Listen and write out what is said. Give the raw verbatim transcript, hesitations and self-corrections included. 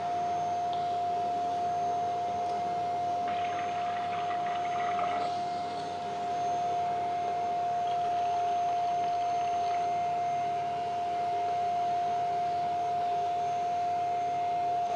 (no speech)